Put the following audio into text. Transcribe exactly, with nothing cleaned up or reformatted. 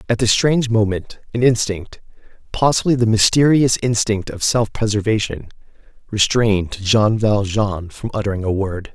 At this strange moment, an instinct, possibly the mysterious instinct of self-preservation, restrained Jean Valjean from uttering a word.